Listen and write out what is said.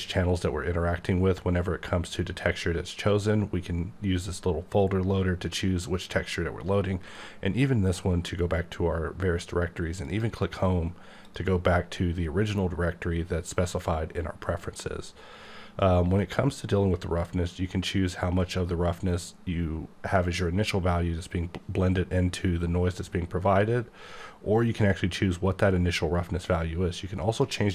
channels that we're interacting with. Whenever it comes to the texture that's chosen, we can use this little folder loader to choose which texture that we're loading, and even this one to go back to our various directories, and even click home to go back to the original directory that's specified in our preferences. When it comes to dealing with the roughness, you can choose how much of the roughness you have as your initial value that's being blended into the noise that's being provided, or you can actually choose what that initial roughness value is. You can also change